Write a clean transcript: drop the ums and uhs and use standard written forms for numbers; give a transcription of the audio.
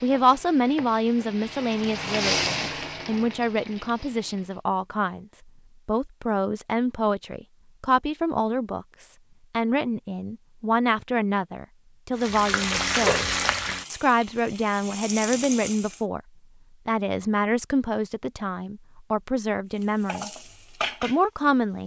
We have also many volumes of miscellaneous literature, in which are written compositions of all kinds, both prose and poetry, copied from older books, and written in, one after another, till the volume was filled. Scribes wrote down what had never been written before, that is, matters composed at the time, or preserved in memory. But more commonly